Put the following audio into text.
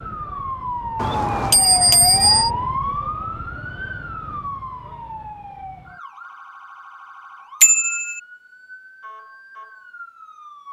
(no speech)